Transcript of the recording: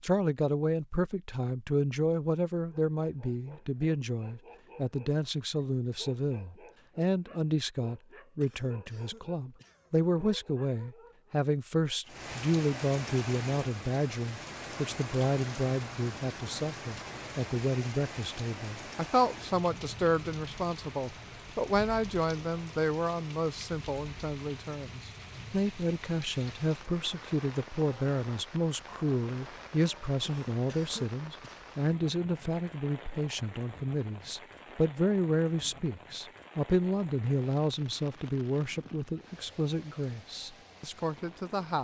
Charlie got away in perfect time to enjoy whatever there might be to be enjoyed at the dancing saloon of Seville, and Undy Scott returned to his club. They were whisked away, having first duly gone through the amount of badgering which the bride and bridegroom have to suffer at the wedding breakfast table. I felt somewhat disturbed and responsible, but when I joined them, they were on most simple and friendly terms. Snape and Cachet have persecuted the poor Baroness most cruelly. He is present at all their sittings, and is indefatigably patient on committees, but very rarely speaks. Up in London he allows himself to be worshipped with an exquisite grace. Escorted to the house.